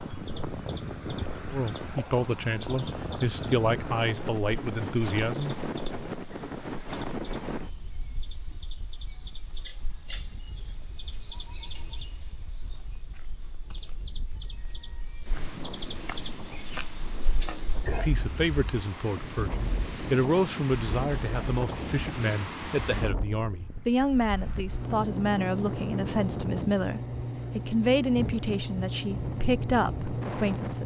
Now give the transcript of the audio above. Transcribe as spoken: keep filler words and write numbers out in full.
Well, he told the Chancellor, his steel-like eyes alight with enthusiasm. A piece of favoritism toward the Persian. It arose from a desire to have the most efficient men at the head of the army. The young man, at least, thought his manner of looking an offense to Miss Miller. It conveyed an imputation that she "picked up" acquaintances.